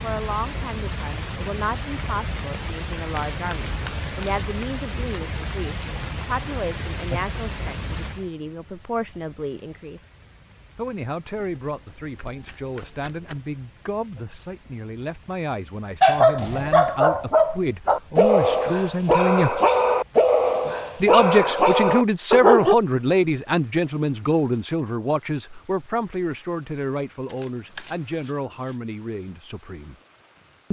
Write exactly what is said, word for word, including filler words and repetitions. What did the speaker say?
For a long time to come, it will not be possible to maintain a large army, and as the means of doing this increase, population and natural strength of the community will proportionably increase. So anyhow, Terry brought the three pints Joe was standing, and begob, the sight nearly left my eyes when I saw him land out a quid. Oh, as true as I'm telling you. The objects, which included several hundred ladies' and gentlemen's gold and silver watches, were promptly restored to their rightful owners, and general harmony reigned supreme.